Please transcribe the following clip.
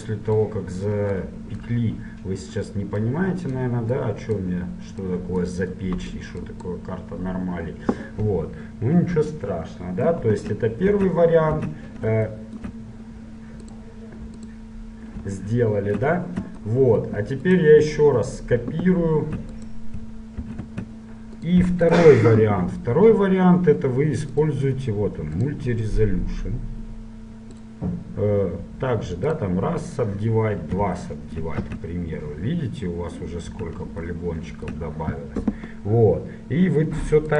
После того, как запекли, вы сейчас не понимаете, наверное, да, о чем я, что такое запечь и что такое карта нормалей. Вот. Ну ничего страшного, да, то есть это первый вариант сделали, да. Вот, а теперь я еще раз скопирую. И второй вариант. Второй вариант это вы используете, вот он, Multi-Resolution. Также, да, там раз subdivide, два subdivide, к примеру. Видите, у вас уже сколько полигончиков добавилось. Вот. И вы все так